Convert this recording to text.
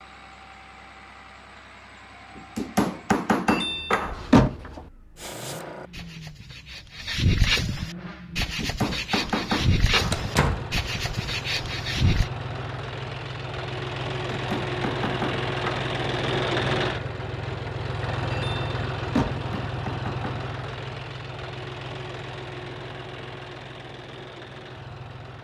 (no speech)